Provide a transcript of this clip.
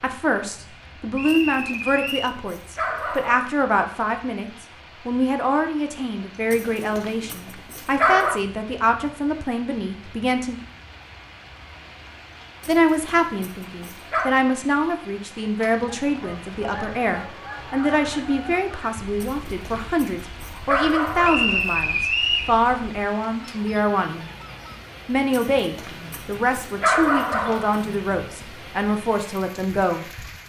At first, the balloon mounted vertically upwards, but after about 5 minutes, when we had already attained a very great elevation, I fancied that the objects on the plain beneath began to... Then I was happy in thinking that I must now have reached the invariable trade winds of the upper air, and that I should be very possibly wafted for hundreds or even thousands of miles, far from Erewhon and the Erewhonian. Many obeyed. The rest were too weak to hold on to the ropes, and were forced to let them go.